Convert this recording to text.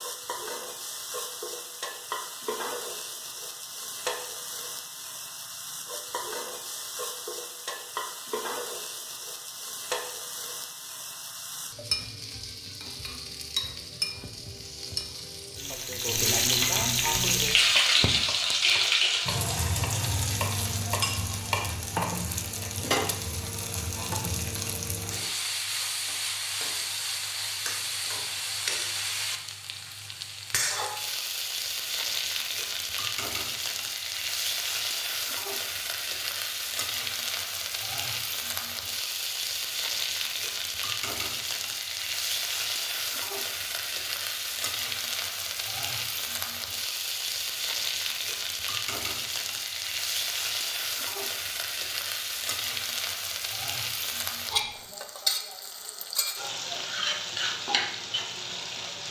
(no speech)